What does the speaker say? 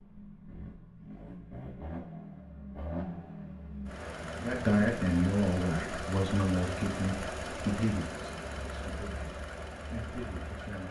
That diet and your life was no more completed.